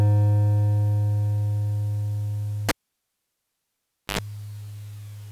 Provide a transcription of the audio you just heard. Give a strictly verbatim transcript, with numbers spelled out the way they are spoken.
(no speech)